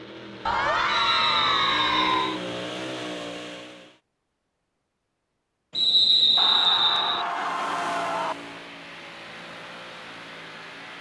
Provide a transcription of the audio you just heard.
(no speech)